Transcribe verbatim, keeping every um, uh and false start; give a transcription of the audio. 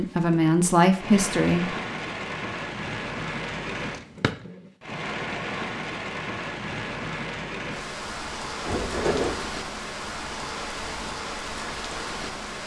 of a man's life history.